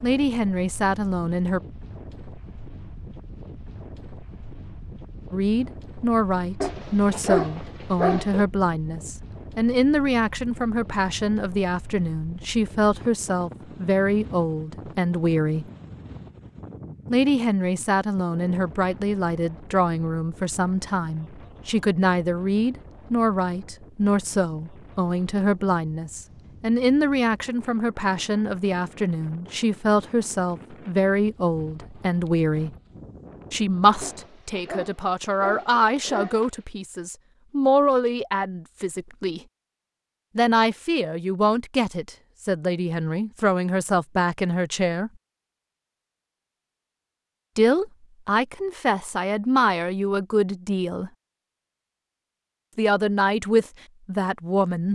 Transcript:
Lady Henry sat alone in her read, nor write, nor sew, owing to her blindness. And in the reaction from her passion of the afternoon, she felt herself very old and weary. Lady Henry sat alone in her brightly lighted drawing-room for some time. She could neither read, nor write, nor sew, owing to her blindness. And in the reaction from her passion of the afternoon, she felt herself very old and weary. She must take her departure, or I shall go to pieces, morally and physically. Then I fear you won't get it, said Lady Henry, throwing herself back in her chair. Dill, I confess I admire you a good deal. The other night with that woman,